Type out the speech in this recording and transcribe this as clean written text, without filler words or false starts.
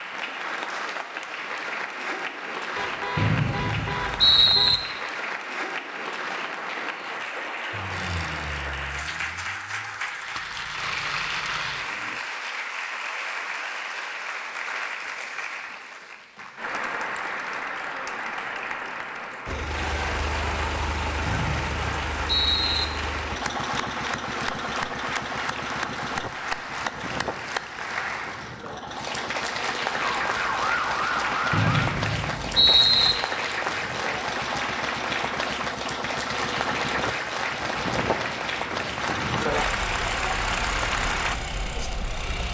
(no speech)